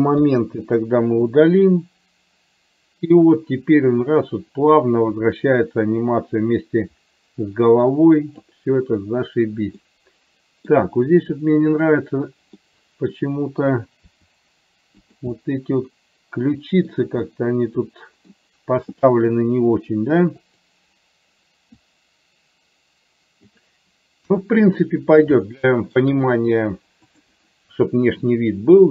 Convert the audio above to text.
моменты тогда мы удалим. И вот теперь он раз вот плавно возвращается анимация вместе с головой. Все это зашибись. Так, вот здесь вот мне не нравится почему-то вот эти вот ключицы, как-то они тут поставлены не очень, да? Ну, в принципе, пойдет для понимания, чтобы внешний вид был.